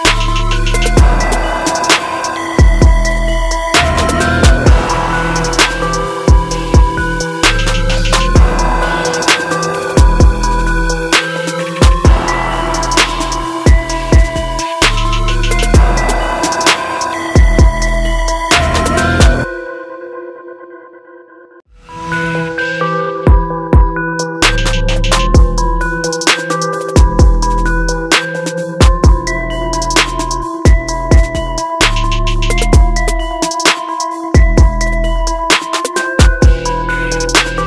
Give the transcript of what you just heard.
(no speech)